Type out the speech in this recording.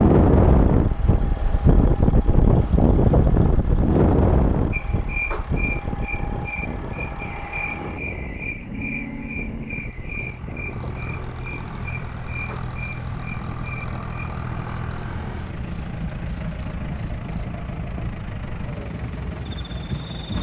(no speech)